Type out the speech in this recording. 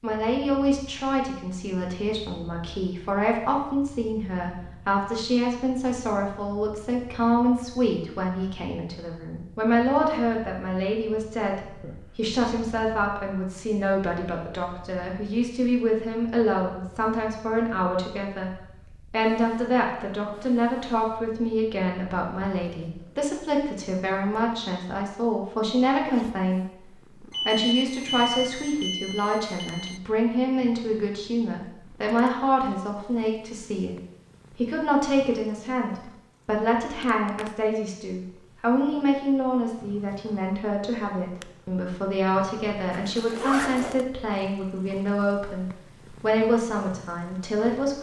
My lady always tried to conceal her tears from the Marquis, for I have often seen her, after she has been so sorrowful, look so calm and sweet when he came into the room. When my lord heard that my lady was dead, he shut himself up and would see nobody but the doctor, who used to be with him alone, sometimes for an hour together. And after that the doctor never talked with me again about my lady. This afflicted her very much, as I saw, for she never complained, and she used to try so sweetly to oblige him and to bring him into a good humour, that my heart has often ached to see it. He could not take it in his hand, but let it hang as daisies do, only making Lorna see that he meant her to have it for the hour together, and she would sometimes sit playing with the window open, when it was summer time, till it was